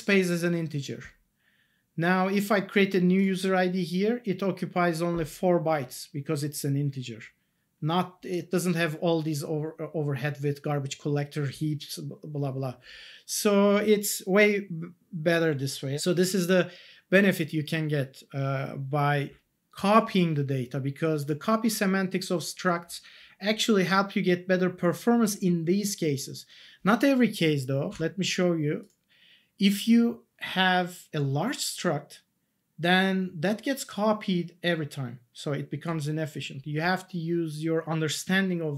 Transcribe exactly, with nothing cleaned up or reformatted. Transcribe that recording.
space as an integer. Now, if I create a new user I D here, it occupies only four bytes because it's an integer. Not, it doesn't have all these over, overhead with garbage collector heaps, blah, blah. So it's way better this way. So this is the benefit you can get uh, by copying the data, because the copy semantics of structs actually help you get better performance in these cases. Not every case though. Let me show you. If you have a large struct, then that gets copied every time. So it becomes inefficient. You have to use your understanding of